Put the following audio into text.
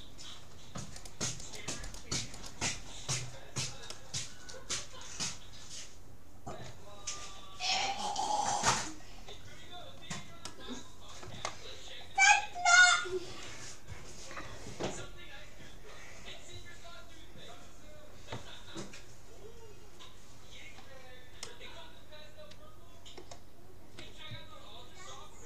(no speech)